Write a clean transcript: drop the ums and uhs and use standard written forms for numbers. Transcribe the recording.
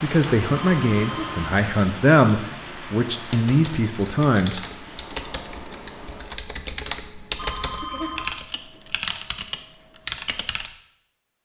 because they hunt my game and I hunt them, which in these peaceful times